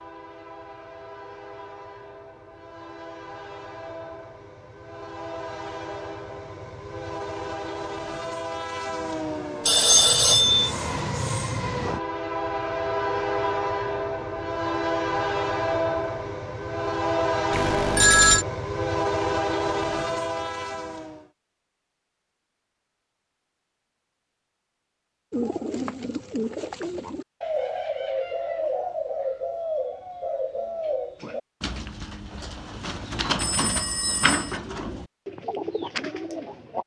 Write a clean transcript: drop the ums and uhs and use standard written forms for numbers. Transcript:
(no speech)